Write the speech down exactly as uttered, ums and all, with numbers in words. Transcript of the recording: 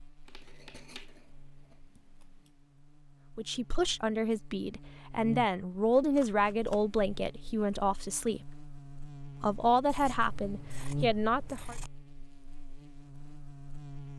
which he pushed under his bead, and then, rolled in his ragged old blanket, he went off to sleep. Of all that had happened, he had not the heart